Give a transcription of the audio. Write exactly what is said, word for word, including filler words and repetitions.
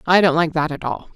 I don't like that at all.